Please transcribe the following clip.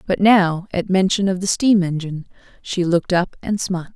But now, at mention of the steam engine, she looked up and smiled.